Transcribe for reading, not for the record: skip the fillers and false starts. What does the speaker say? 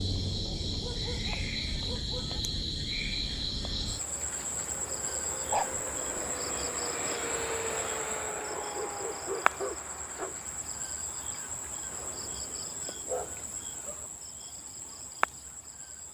(no speech)